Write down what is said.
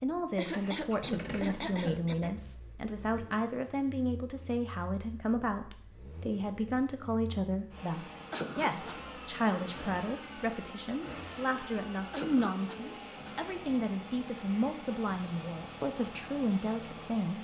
In all this and the torch's celestial maidenliness, and without either of them being able to say how it had come about, they had begun to call each other that. Yes, childish prattle, repetitions, laughter at nothing, nonsense, everything that is deepest and most sublime in the world, words of true and delicate saying.